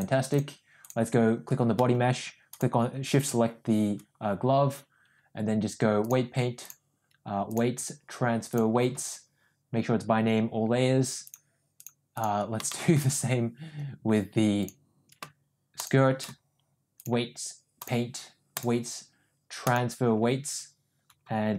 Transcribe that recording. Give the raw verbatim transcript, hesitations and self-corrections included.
Fantastic. Let's go click on the body mesh, click on shift select the uh, glove, and then just go weight paint, uh, weights, transfer weights, make sure it's by name all layers. Uh, let's do the same with the skirt, weights, paint, weights, transfer weights, and